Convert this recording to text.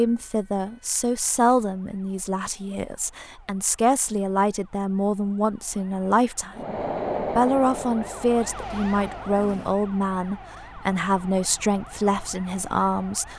came thither so seldom in these latter years, and scarcely alighted there more than once in a lifetime, Bellerophon feared that he might grow an old man, and have no strength left in his arms,